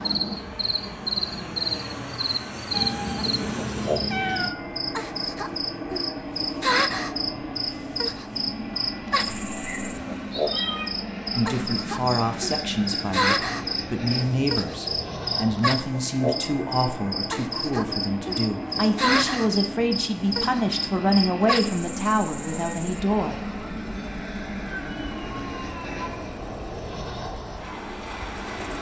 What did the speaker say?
In different far-off sections, Violet, but near neighbors, and nothing seemed too awful or too cruel for them to do. I think she was afraid she'd be punished for running away from the tower without any door.